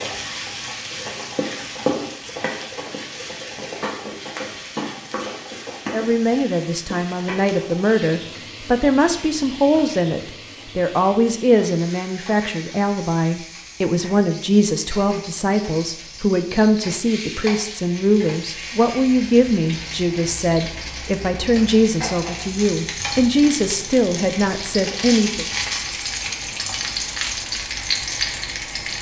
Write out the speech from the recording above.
Every minute of this time on the night of the murder, but there must be some holes in it. There always is in a manufactured alibi. It was one of Jesus' 12 disciples who had come to see the priests and rulers. "What will you give me," Judas said, "if I turn Jesus over to you?" And Jesus still had not said anything.